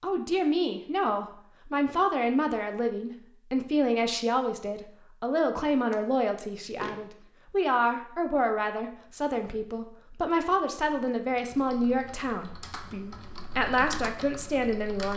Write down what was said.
"Oh, dear me, no! My father and mother are living," and feeling, as she always did, a little claim on her loyalty, she added, "We are, or were, rather, Southern people, but my father settled in a very small New York town. At last I couldn't stand it any longer.